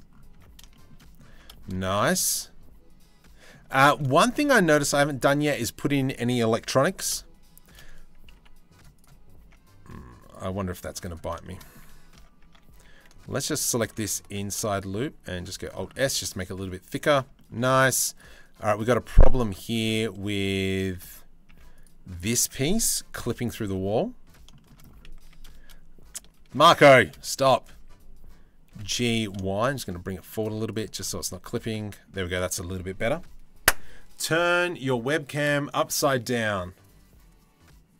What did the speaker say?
Nice. One thing I noticed I haven't done yet is put in any electronics. I wonder if that's going to bite me. Let's just select this inside loop and just go Alt-S, just make it a little bit thicker. Nice. All right, we've got a problem here with this piece clipping through the wall. Marco, stop. G1, I'm just going to bring it forward a little bit just so it's not clipping. There we go, that's a little bit better. Turn your webcam upside down.